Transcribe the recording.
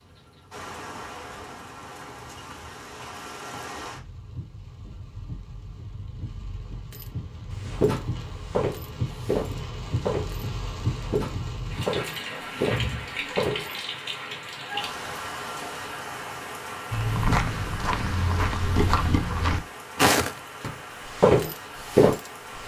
(no speech)